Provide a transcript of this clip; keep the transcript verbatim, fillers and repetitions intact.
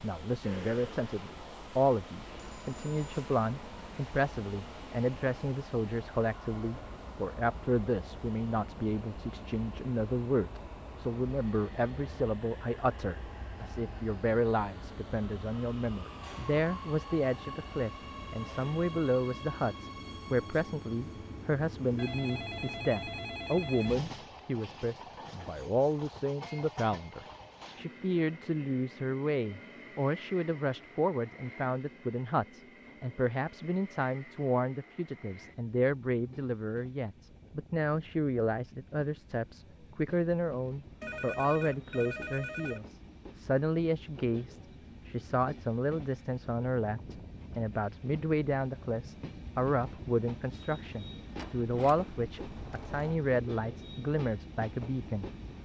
Now listen very attentively, all of you," continued Chauvelin, impressively, and addressing the soldiers collectively, "for after this we may not be able to exchange another word, so remember every syllable I utter, as if your very lives depended on your memory." There was the edge of the cliff, and some way below was the hut, where presently her husband would meet his death. "A woman!" he whispered. "By all the saints in the calendar!" She feared to lose her way, or she would have rushed forward and found that wooden hut, and perhaps been in time to warn the fugitives and their brave deliverer yet. But now she realized that other steps, quicker than her own, were already close at her heels. Suddenly, as she gazed, she saw at some little distance on her left, and about midway down the cliffs, a rough wooden construction, through the wall of which a tiny red light glimmered like a beacon.